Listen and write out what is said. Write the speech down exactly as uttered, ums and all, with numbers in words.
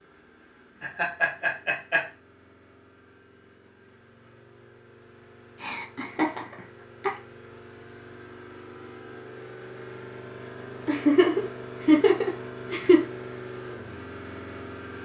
(no speech)